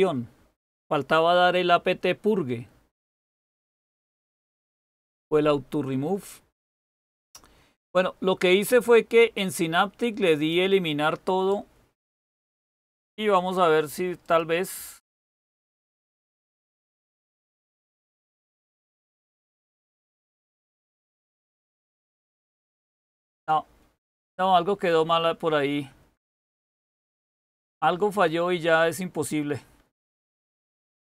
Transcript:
Faltaba dar el apt purge o el auto-remove. Bueno, lo que hice fue que en Synaptic le di eliminar todo y vamos a ver si tal vez no, algo quedó mal por ahí. Algo falló y ya es imposible.